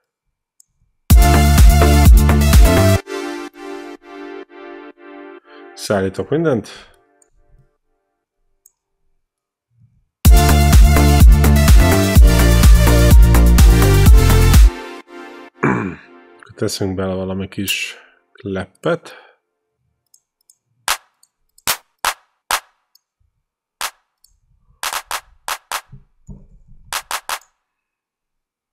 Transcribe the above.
Szállítok mindent. Teszünk bele valami kis leppet.